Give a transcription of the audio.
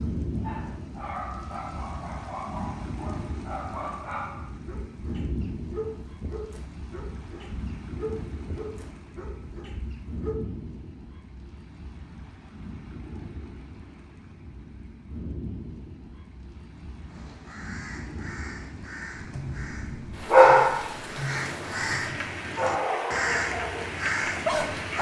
(no speech)